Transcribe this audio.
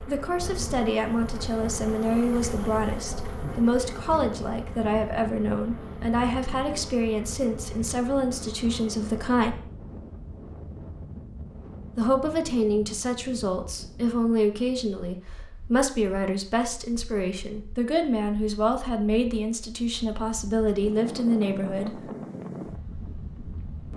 The course of study at Monticello Seminary was the broadest, the most college-like that I have ever known, and I have had experience since in several institutions of the kind. The hope of attaining to such results, if only occasionally, must be a writer's best inspiration. The good man whose wealth had made the institution a possibility lived in the neighborhood.